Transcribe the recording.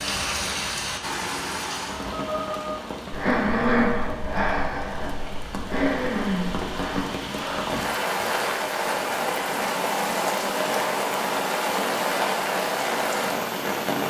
(no speech)